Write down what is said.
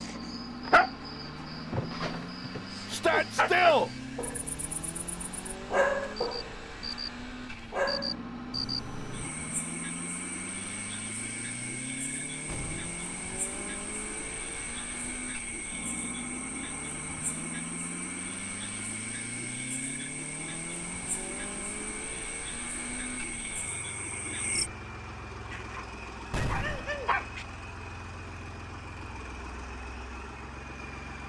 Stand still!